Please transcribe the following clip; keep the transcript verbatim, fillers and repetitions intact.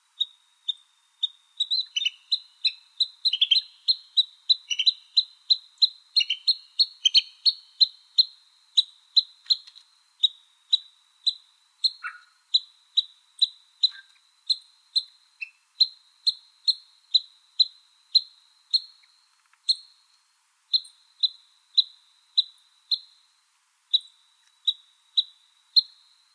(no speech)